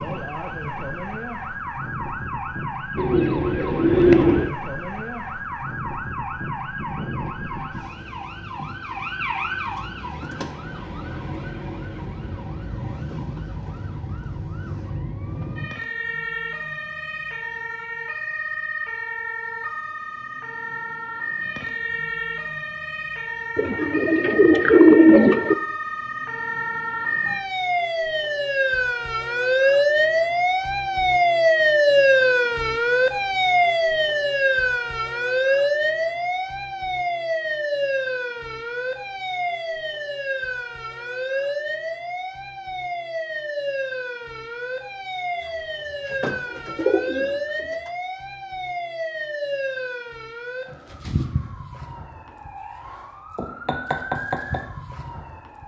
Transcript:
(no speech)